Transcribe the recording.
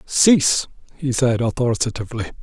"Cease," he said authoritatively.